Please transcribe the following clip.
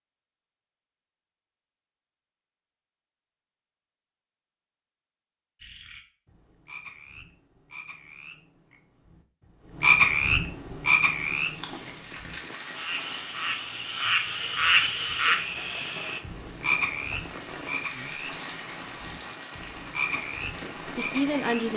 Mit Ihnen an die